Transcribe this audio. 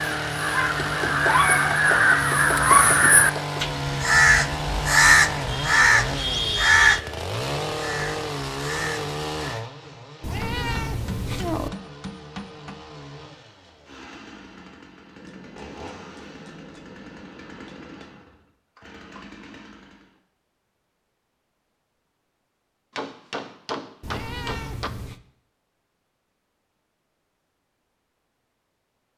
(no speech)